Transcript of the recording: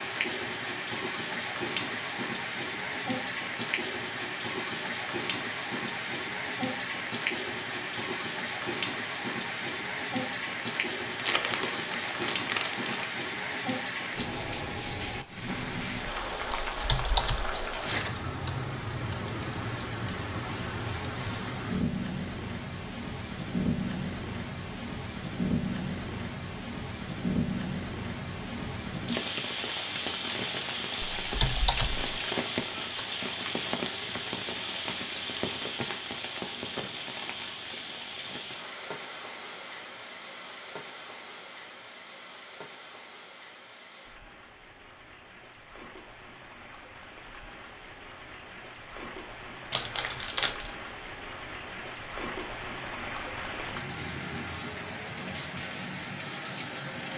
(no speech)